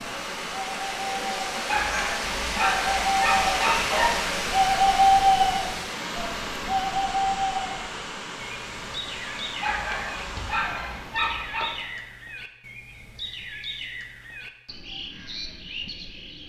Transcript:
(no speech)